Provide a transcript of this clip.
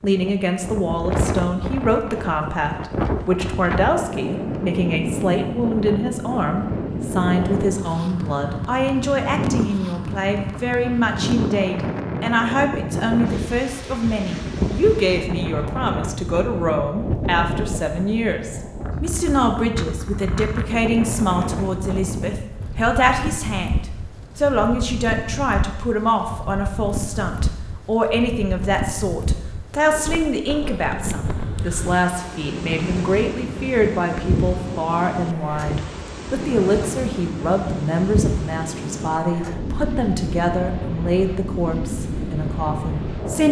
Leaning against the wall of stone, he wrote the compact, which Twardowski, making a slight wound in his arm, signed with his own blood. I enjoy acting in your play very much indeed, and I hope it's only the first of many. You gave me your promise to go to Rome after 7 years. Mr. Noel Bridges, with a deprecating smile towards Elizabeth, held out his hand. So long as you don't try to put him off on a false stunt, or anything of that sort, they'll sling the ink about some. This last feat made him greatly feared by people far and wide. With the elixir, he rubbed the members of the master's body, put them together, and laid the corpse in a coffin.